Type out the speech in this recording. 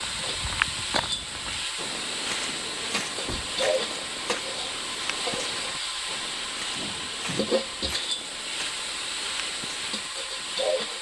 (no speech)